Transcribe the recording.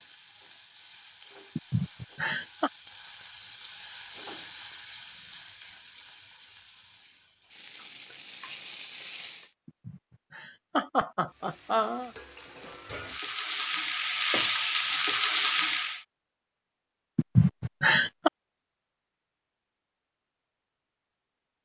(no speech)